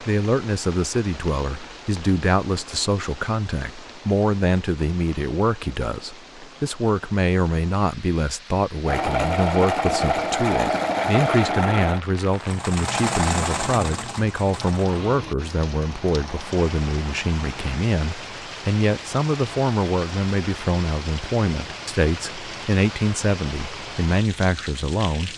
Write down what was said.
The alertness of the city dweller is due doubtless to social contact more than to the immediate work he does. This work may or may not be less thought-awakening than work with simple tools. The increased demand resulting from the cheapening of a product may call for more workers than were employed before the new machinery came in, and yet some of the former workmen may be thrown out of employment. States, in 1870, in manufacturers alone,